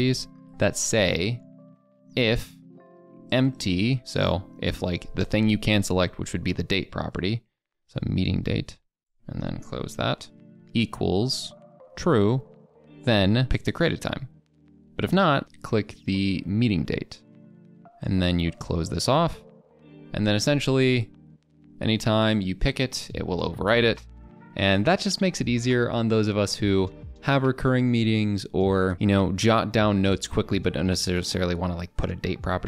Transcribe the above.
that say if empty, so if like the thing you can select, which would be the date property, so meeting date, and then close that, equals true, then pick the created time. But if not, click the meeting date. And then you'd close this off. And then essentially, anytime you pick it, it will overwrite it. And that just makes it easier on those of us who have recurring meetings or, jot down notes quickly, but don't necessarily want to like put a date property